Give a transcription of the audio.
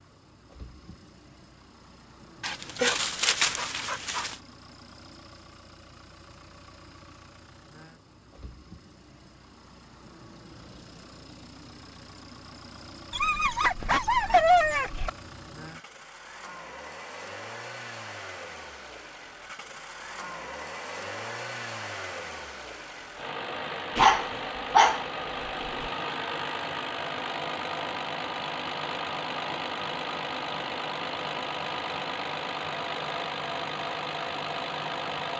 Mm, mm,